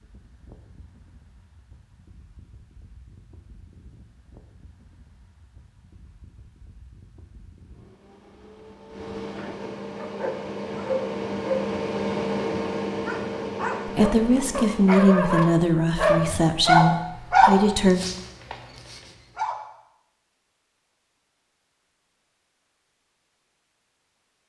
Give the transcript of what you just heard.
At the risk of meeting with another rough reception, I determined